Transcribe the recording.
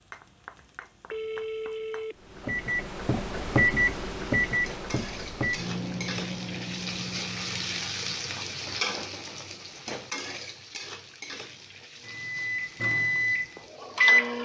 (no speech)